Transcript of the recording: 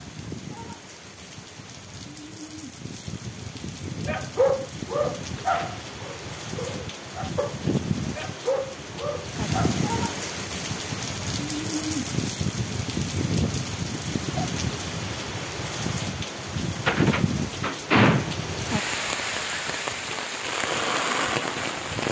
(no speech)